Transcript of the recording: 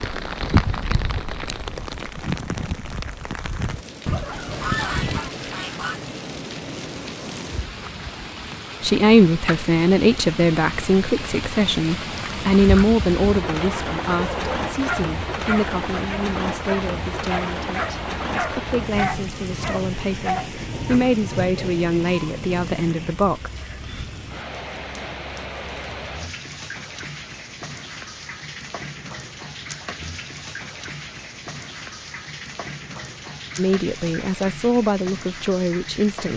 She aimed with her fan at each of their backs in quick succession, and in a more than audible whisper asked, "Cecil," in the coffee-room amongst leader of this discontent, as quickly glances for the stolen papers, he made his way to a young lady at the other end of the box. Immediately, as I saw by the look of joy which instantly